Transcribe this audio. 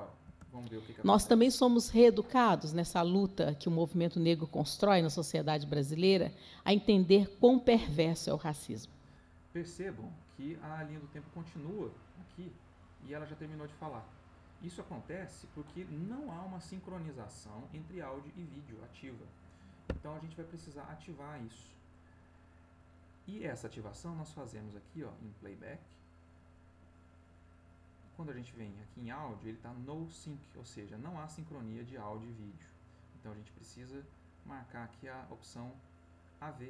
Vamos ver o que acontece. Nós também somos reeducados nessa luta que o movimento negro constrói na sociedade brasileira a entender quão perverso é o racismo. Percebam que a linha do tempo continua aqui e ela já terminou de falar. Isso acontece porque não há uma sincronização entre áudio e vídeo ativa. Então a gente vai precisar ativar isso. E essa ativação nós fazemos aqui, ó, em playback. Quando a gente vem aqui em áudio, ele está no sync, ou seja, não há sincronia de áudio e vídeo. Então a gente precisa marcar aqui a opção AV